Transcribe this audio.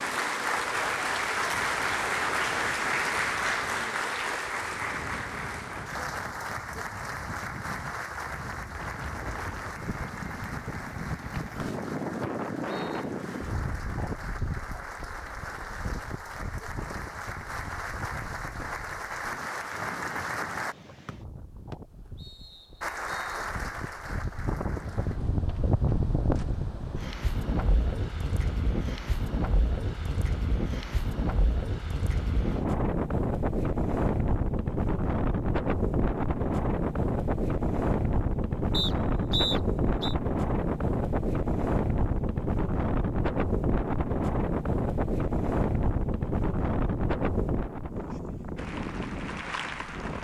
(no speech)